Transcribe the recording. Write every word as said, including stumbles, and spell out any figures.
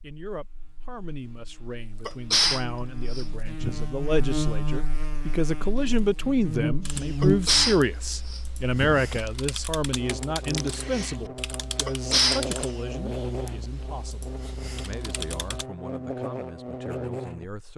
In Europe, harmony must reign between the Crown and the other branches of the legislature, because a collision between them may prove serious. In America, this harmony is not indispensable, because such a collision is impossible. Made as they are from one of the commonest materials in the Earth's